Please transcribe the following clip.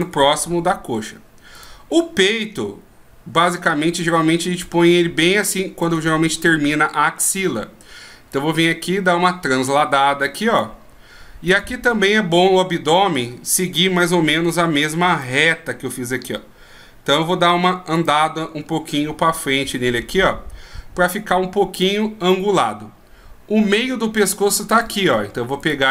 próximo da coxa. O peito, basicamente, geralmente a gente põe ele bem assim, quando geralmente termina a axila. Então eu vou vir aqui e dar uma transladada aqui, ó. E aqui também é bom o abdômen seguir mais ou menos a mesma reta que eu fiz aqui, ó. Então eu vou dar uma andada um pouquinho para frente nele aqui, ó, para ficar um pouquinho angulado. O meio do pescoço tá aqui, ó. Então eu vou pegar